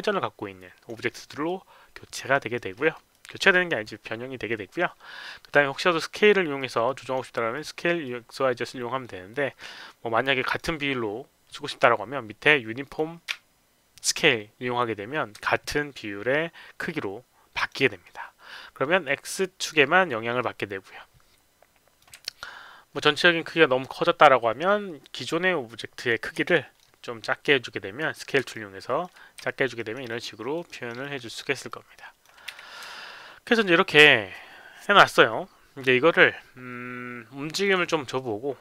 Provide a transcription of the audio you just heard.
회전을 갖고 있는 오브젝트들로 교체가 되게 되고요. 교체가 되는 게 아니지 변형이 되게 되고요. 그 다음에 혹시라도 스케일을 이용해서 조정하고 싶다라면 스케일 XYZ를 이용하면 되는데, 뭐 만약에 같은 비율로 쓰고 싶다라고 하면 밑에 유니폼 스케일 이용하게 되면 같은 비율의 크기로 바뀌게 됩니다. 그러면 X축에만 영향을 받게 되고요. 뭐 전체적인 크기가 너무 커졌다라고 하면 기존의 오브젝트의 크기를 좀 작게 해주게 되면, 스케일 툴 이용해서 작게 해주게 되면 이런 식으로 표현을 해줄 수가 있을 겁니다. 그래서 이제 이렇게 해놨어요. 이제 이거를 움직임을 좀 줘보고